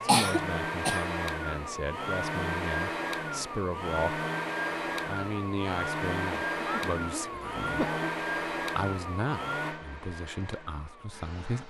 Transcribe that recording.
Man said, grasping in spur of raw. I mean, I explained, but I was now in a position to ask for some of his